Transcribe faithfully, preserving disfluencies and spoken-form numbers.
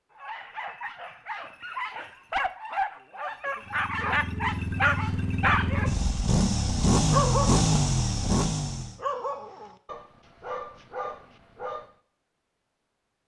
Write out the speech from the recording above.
(no speech)